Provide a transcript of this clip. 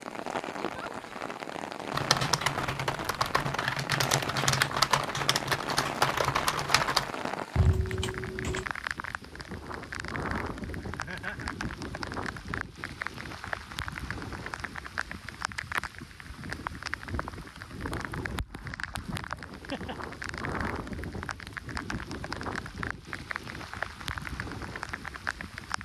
(no speech)